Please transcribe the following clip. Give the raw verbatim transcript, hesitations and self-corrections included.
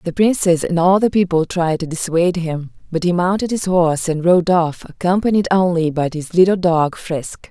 The princes and all the people tried to dissuade him, but he mounted his horse and rode off, accompanied only by his little dog Frisk.